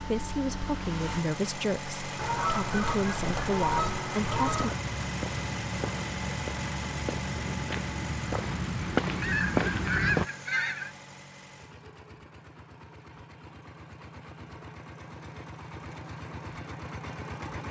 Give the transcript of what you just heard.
This he was poking with nervous jerks, talking to himself the while, and casting